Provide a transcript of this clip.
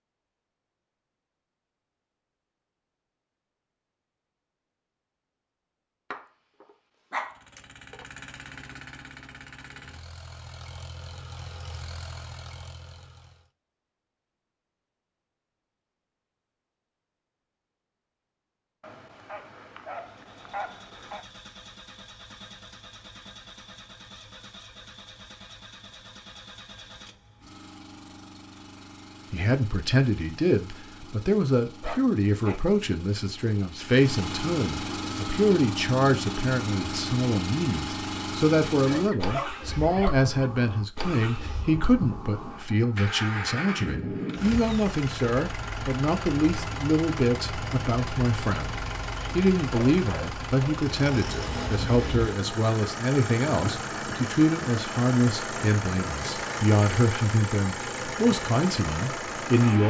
He hadn't pretended he did, but there was a purity of reproach in Mrs. Stringham's face and tone, a purity charged apparently with solemn meanings, so that for a little, small as had been his claim, he couldn't but feel that she exaggerated. "You know nothing, sir, but not the least little bit about my friend." He didn't believe her, but he pretended to. This helped her as well as anything else to treat it as harmless and blameless, beyond her having been most kind to him in New York